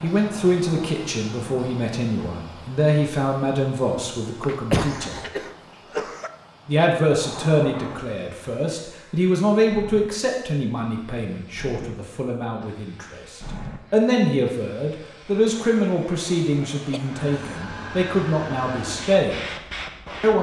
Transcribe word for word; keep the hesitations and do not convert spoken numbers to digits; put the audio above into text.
He went through into the kitchen before he met anyone, and there he found Madame Voss with the cook and Peter. The adverse attorney declared first that he was not able to accept any money payment short of the full amount with interest, and then he averred that as criminal proceedings had been taken, they could not now be stayed.